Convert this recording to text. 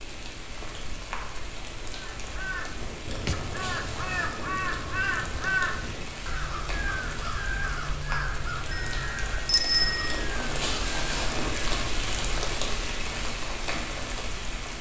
(no speech)